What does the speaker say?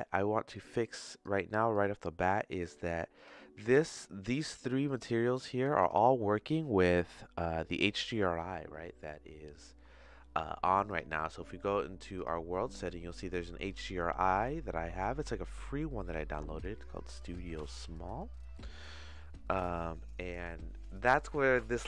I want to fix right now, right off the bat, is that these three materials here are all working with the HDRI, right? That is on right now. So if we go into our world setting, you'll see there's an HDRI that I have. It's like a free one that I downloaded called Studio Small. And that's where this